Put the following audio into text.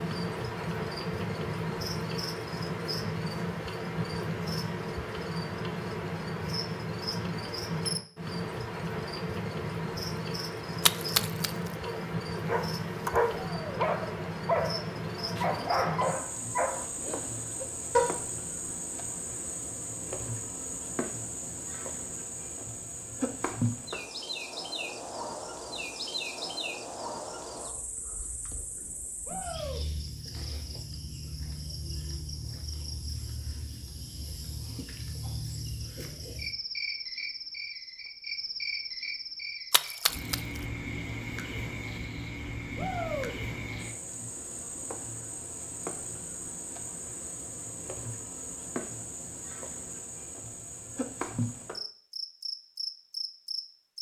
(no speech)